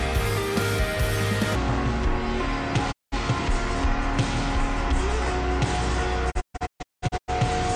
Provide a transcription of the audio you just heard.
(no speech)